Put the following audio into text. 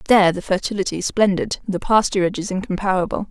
There the fertility is splendid, the pasturage is incomparable.